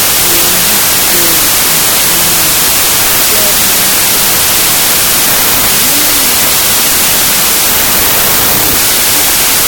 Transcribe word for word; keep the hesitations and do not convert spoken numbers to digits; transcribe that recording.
(no speech)